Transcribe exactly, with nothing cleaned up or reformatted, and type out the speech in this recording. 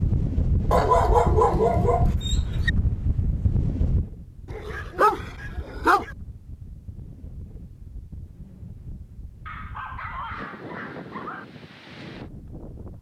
(no speech)